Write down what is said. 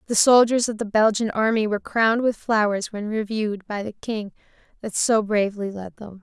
The soldiers of the Belgian army were crowned with flowers when reviewed by the king that so bravely led them.